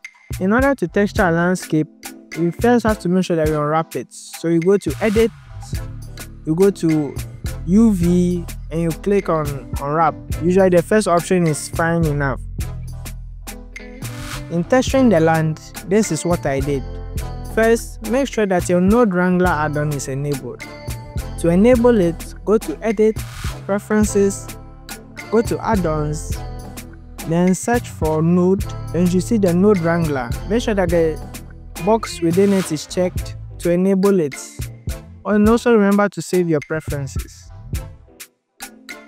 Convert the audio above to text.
In order to texture a landscape, you first have to make sure that you unwrap it. So you go to edit, you go to UV, and you click on unwrap. Usually the first option is fine enough. In texturing the land, this is what I did. First, make sure that your Node Wrangler add-on is enabled. To enable it, go to edit, preferences, go to add-ons, then search for node, then you see the Node Wrangler. Make sure that the box within it is checked to enable it. And also remember to save your preferences.